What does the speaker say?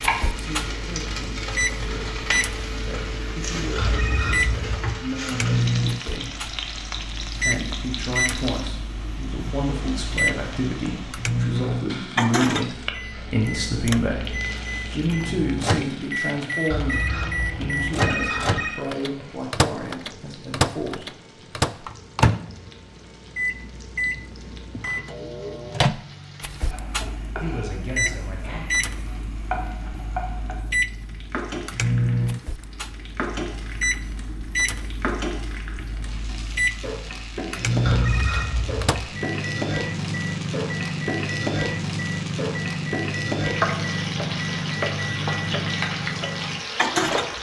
And we try twice. It was a wonderful display of activity which resulted in movement in his sleeping bag. Jimmy too seemed to be transformed into a brave black warrior as they fought. He was a gangster, my friend.